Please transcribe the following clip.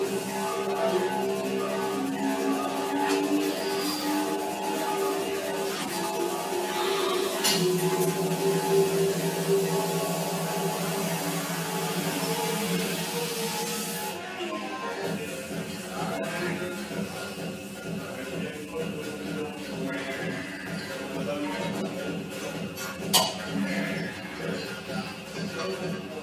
(no speech)